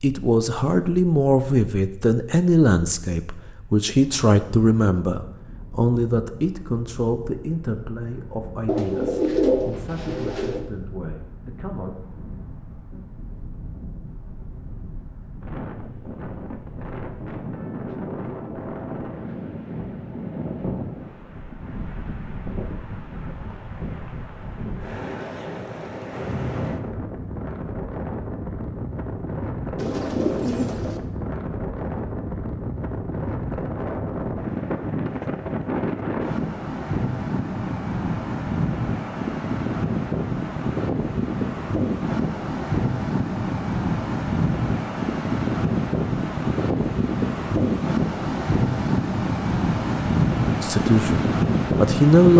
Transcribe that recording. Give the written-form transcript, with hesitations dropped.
It was hardly more vivid than any landscape which he tried to remember, only that it controlled the interplay of ideas in such a persistent way. Come on. But he no